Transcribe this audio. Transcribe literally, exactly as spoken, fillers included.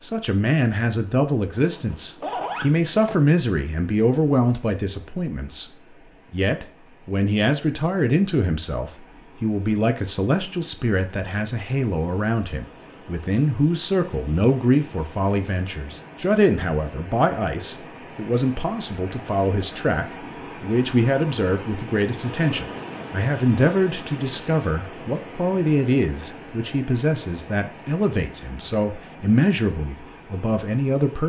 Such a man has a double existence. He may suffer misery and be overwhelmed by disappointments. Yet, when he has retired into himself, he will be like a celestial spirit that has a halo around him, within whose circle no grief or folly ventures. Shut in, however, by ice, it was impossible to follow his track, which we had observed with the greatest attention. I have endeavored to discover what quality it is which he possesses that elevates him so immeasurably above any other person.